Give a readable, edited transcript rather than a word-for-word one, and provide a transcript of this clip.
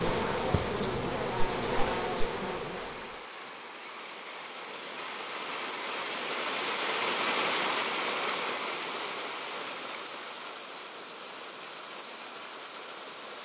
(no speech)